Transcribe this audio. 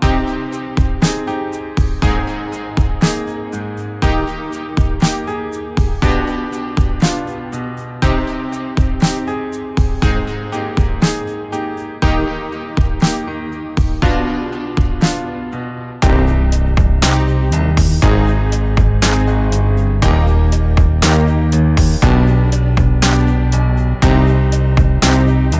(no speech)